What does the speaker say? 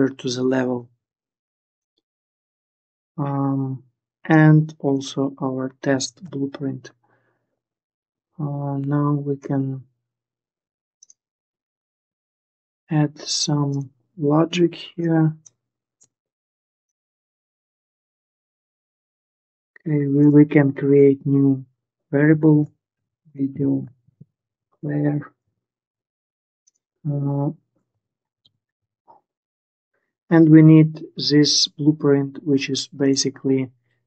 to the level. And also our test blueprint. Now we can add some logic here. Okay, we can create new variable, video player. And we need this blueprint, which is basically